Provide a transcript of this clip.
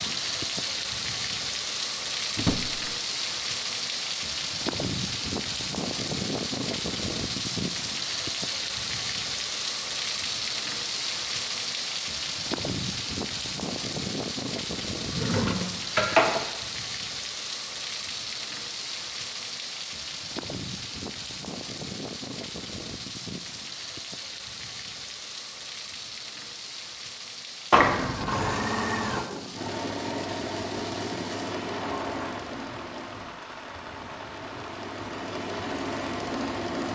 (no speech)